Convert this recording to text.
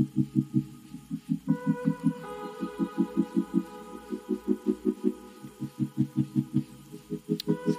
(no speech)